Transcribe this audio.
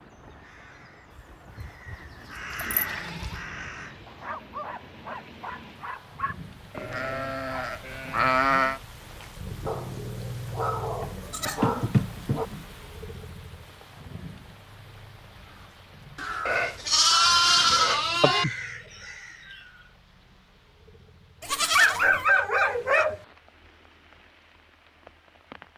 (no speech)